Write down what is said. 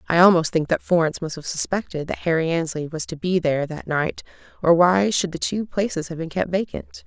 I almost think that Florence must have suspected that Harry Annesley was to be there that night, or why should the 2 places have been kept vacant?